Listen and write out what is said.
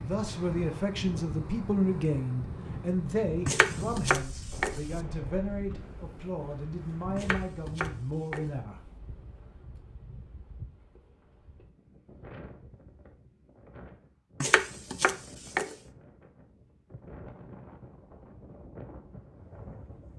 Thus were the affections of the people regained, and they, from hence, began to venerate, applaud, and admire my government more than ever.